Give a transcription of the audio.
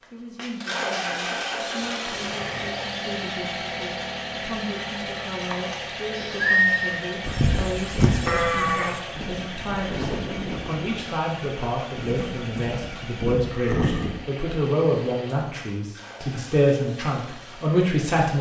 Precisamente, se nós introduzirmos tipo conteúdos no telemóvel, desde que eu conhecer isso começar a fazer parte. On each side of the park that led from the nest to the boys' bridge, they put a row of young nut trees, with stairs in the trunk, on which we sat